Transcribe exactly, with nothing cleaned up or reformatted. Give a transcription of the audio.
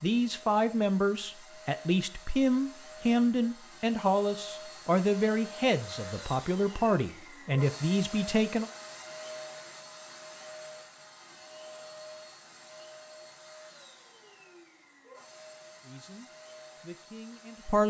These five members, at least Pym, Hampden, and Hollis, are the very heads of the popular party, and if these be taken reason, the king and parliament